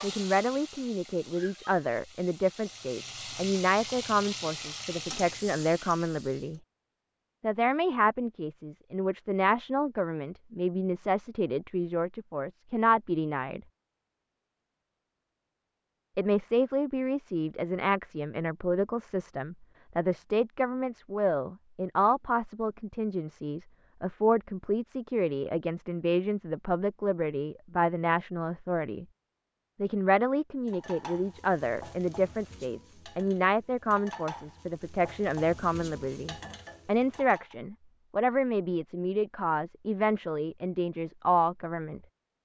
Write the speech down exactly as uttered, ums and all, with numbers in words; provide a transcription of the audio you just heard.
they can readily communicate with each other in the different states and unite their common forces for the protection of their common liberty. That there may happen cases in which the national government may be necessitated to resort to force cannot be denied. It may safely be received as an axiom in our political system that the state governments will, in all possible contingencies, afford complete security against invasions of the public liberty by the national authority. They can readily communicate with each other in the different states and unite their common forces for the protection of their common liberty. An insurrection, whatever may be its immediate cause, eventually endangers all government.